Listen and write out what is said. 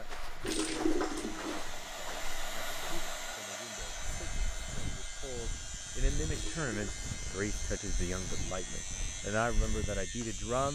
In a Mimic tournament, Grace touches the young but lightly, and I remember that I beat a drum